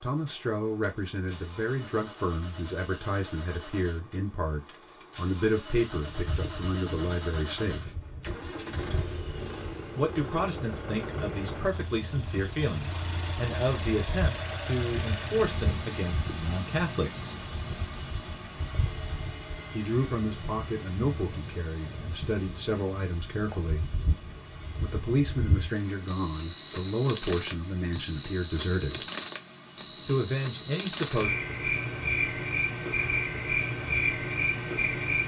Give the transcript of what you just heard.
Thomas Stroh represented the very drug firm whose advertisement had appeared, in part, on the bit of paper picked up from under the library safe. What do Protestants think of these perfectly sincere feelings, and of the attempt to enforce them against non-Catholics? He drew from his pocket a notebook he carried and studied several items carefully. With the policeman and the stranger gone, the lower portion of the mansion appeared deserted. To avenge any supposed